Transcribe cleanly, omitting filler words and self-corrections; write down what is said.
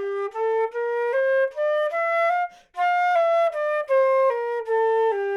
(no speech)